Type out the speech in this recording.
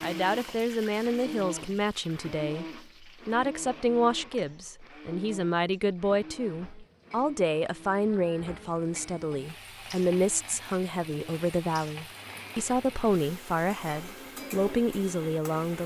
I doubt if there's a man in the hills can match him today. Not excepting Wash Gibbs, and he's a mighty good boy too. All day a fine rain had fallen steadily, and the mists hung heavy over the valley. He saw the pony far ahead, loping easily along the